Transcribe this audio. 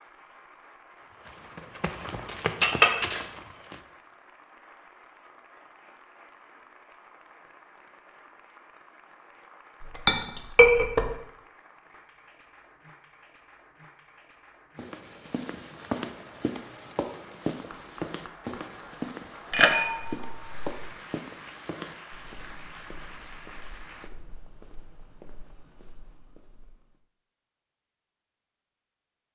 (no speech)